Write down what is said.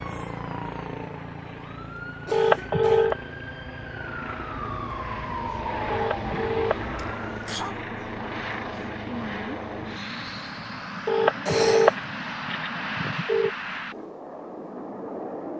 (no speech)